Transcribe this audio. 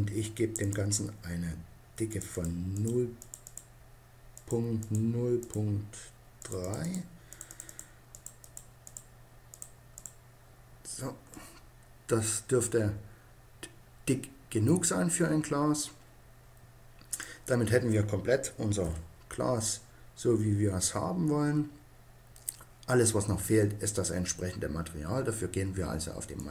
Und ich gebe dem Ganzen eine Dicke von 0.0.3. So, das dürfte dick genug sein für ein Glas. Damit hätten wir komplett unser Glas so, wie wir es haben wollen. Alles, was noch fehlt, ist das entsprechende Material. Dafür gehen wir also auf die